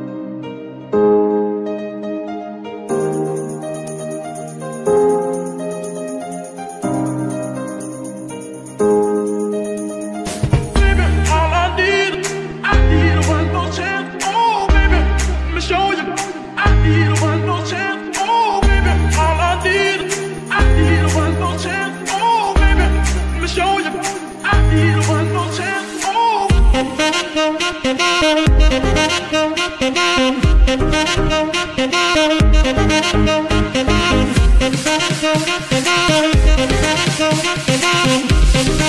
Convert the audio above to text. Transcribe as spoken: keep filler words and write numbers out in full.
(no speech)